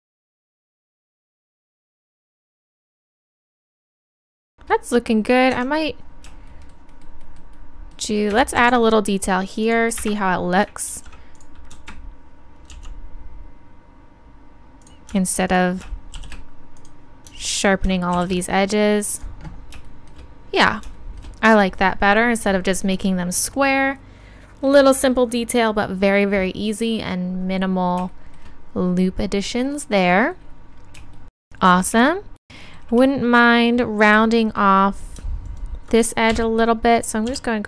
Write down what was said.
That's looking good. I might do, let's add a little detail here, see how it looks. Instead of sharpening all of these edges. Yeah, I like that better instead of just making them square. A little simple detail, but very, very easy and minimal loop additions there. Awesome. Wouldn't mind rounding off this edge a little bit, so I'm just going to